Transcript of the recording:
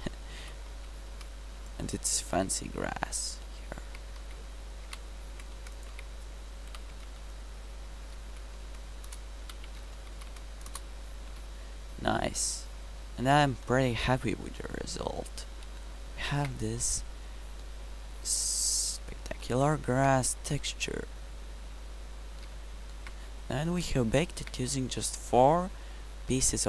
And it's fancy grass here. Nice. And I'm pretty happy with the result. We have this spectacular grass texture. And we have baked it using just 4 pieces